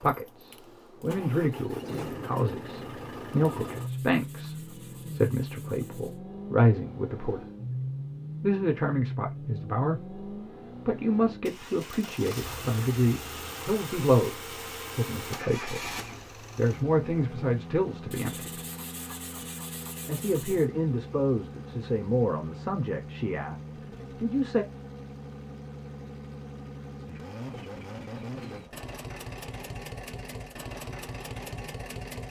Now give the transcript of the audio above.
Pockets. Women's ridicule. Houses. Mail coaches. Banks, said Mr. Claypole, rising with the porter. This is a charming spot, Mr. Bauer, but you must get to appreciate it by degrees. Tills is low, said Mr. Claypole. There's more things besides tills to be emptied. As he appeared indisposed to say more on the subject, she asked, Did you say...